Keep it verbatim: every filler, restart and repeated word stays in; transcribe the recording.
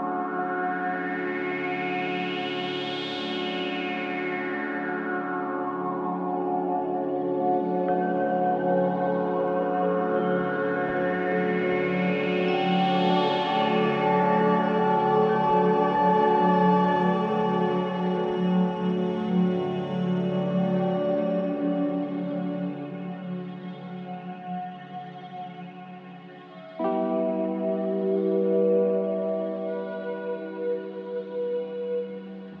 (no speech)